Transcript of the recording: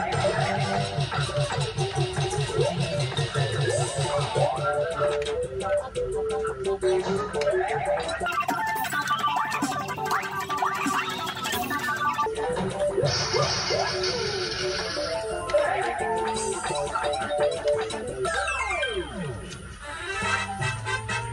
(no speech)